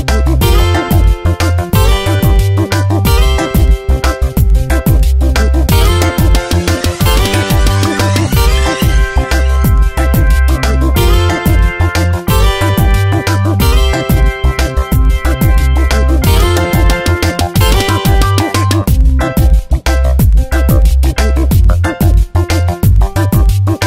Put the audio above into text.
(no speech)